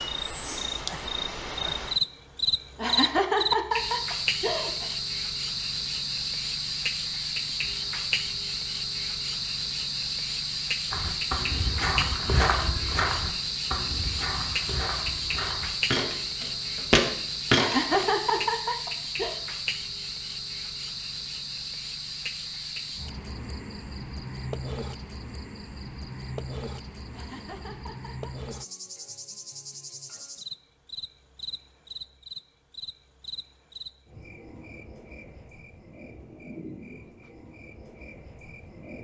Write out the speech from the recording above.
(no speech)